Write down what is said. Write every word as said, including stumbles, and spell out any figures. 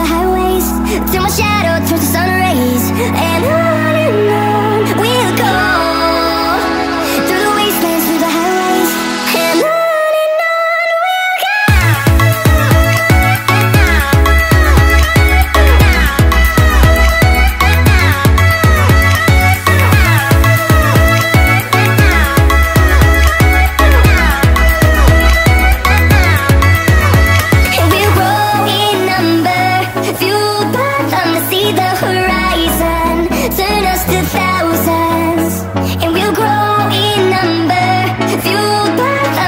highways till my shadow turns to sun rays, and on and on we'll go through the wastelands, through the highways, and on.